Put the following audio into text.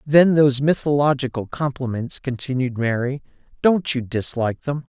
"Then those mythological compliments," continued Mary. "Don't you dislike them?"